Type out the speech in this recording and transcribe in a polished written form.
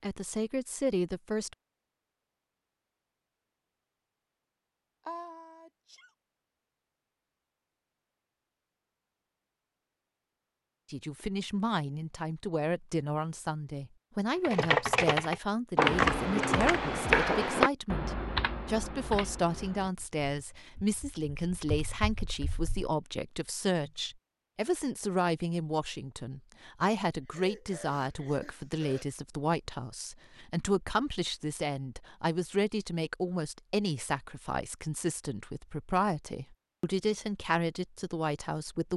At the sacred city, the first... Did you finish mine in time to wear at dinner on Sunday? When I went upstairs, I found the ladies in a terrible state of excitement. Just before starting downstairs, Mrs. Lincoln's lace handkerchief was the object of search. Ever since arriving in Washington, I had a great desire to work for the ladies of the White House, and to accomplish this end, I was ready to make almost any sacrifice consistent with propriety. I folded it and carried it to the White House with the